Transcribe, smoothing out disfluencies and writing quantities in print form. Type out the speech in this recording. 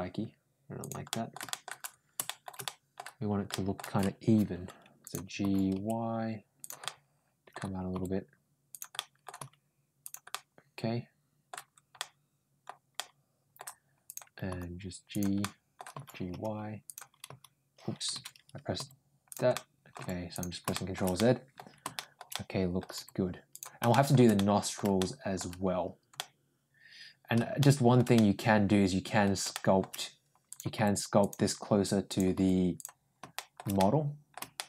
spiky. I don't like that. We want it to look kind of even. So GY to come out a little bit. Okay. And just GY. Oops, I pressed that. Okay, so I'm just pressing Control Z. Okay, looks good. And we'll have to do the nostrils as well. And just one thing you can do is you can sculpt this closer to the model.